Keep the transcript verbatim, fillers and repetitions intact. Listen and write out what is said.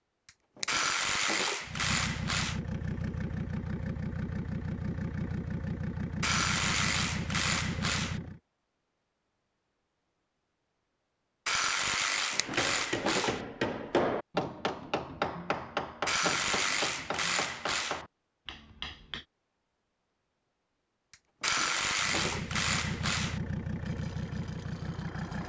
(no speech)